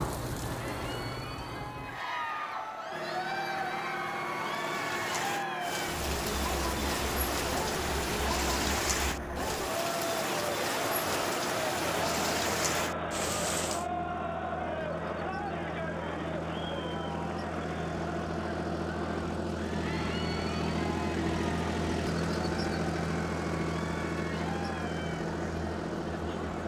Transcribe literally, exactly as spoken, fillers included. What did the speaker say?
(no speech)